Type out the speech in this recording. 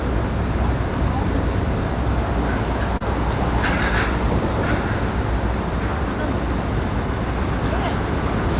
(no speech)